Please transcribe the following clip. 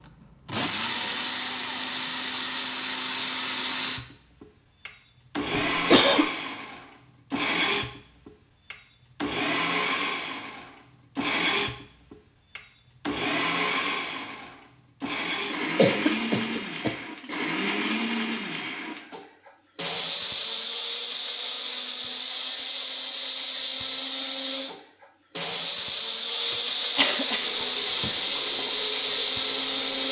(no speech)